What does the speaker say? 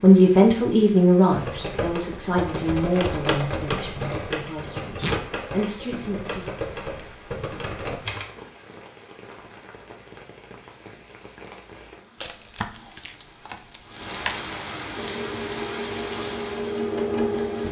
When the eventful evening arrived, there was excitement in Morville in the station on Hickney High Street, and the streets in its vicinity.